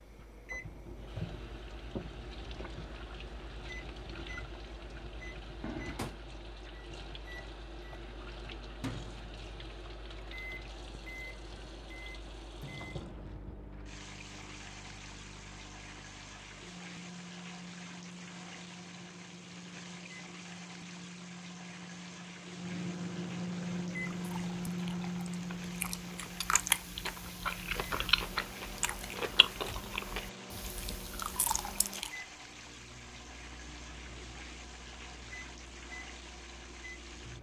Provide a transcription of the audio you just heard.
(no speech)